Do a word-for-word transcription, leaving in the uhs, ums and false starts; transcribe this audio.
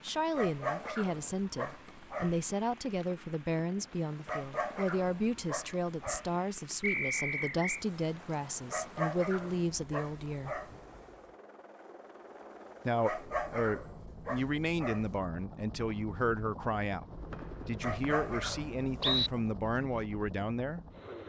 Shyly enough he had assented, and they set out together for the barrens beyond the field, where the arbutus trailed its stars of sweetness under the dusty dead grasses and withered leaves of the old year. Now, er, you remained in the barn until you heard her cry out. Did you hear or see anything from the barn while you were down there?